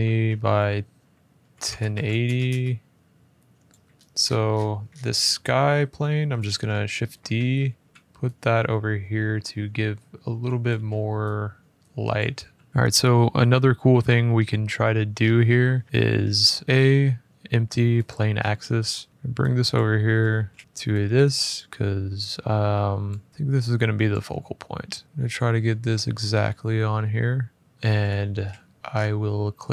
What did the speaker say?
by 1080. So this sky plane, I'm just gonna Shift D, put that over here to give a little bit more light. All right, so another cool thing we can try to do here is empty plane axis. Bring this over here to this because I think this is gonna be the focal point. I'm gonna try to get this exactly on here, and I will click